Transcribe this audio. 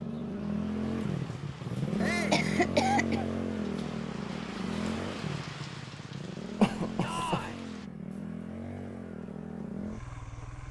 (no speech)